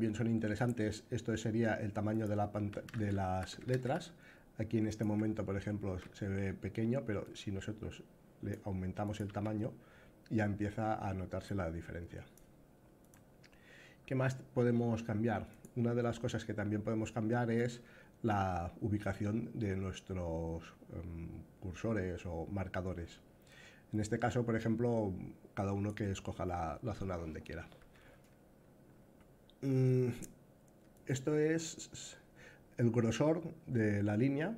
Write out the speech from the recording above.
Bien, son interesantes. Esto sería el tamaño de las letras. Aquí en este momento, por ejemplo, se ve pequeño, pero si nosotros le aumentamos el tamaño, ya empieza a notarse la diferencia. ¿Qué más podemos cambiar? Una de las cosas que también podemos cambiar es la ubicación de nuestros cursores o marcadores. En este caso, por ejemplo, cada uno que escoja la zona donde quiera. Esto es el grosor de la línea.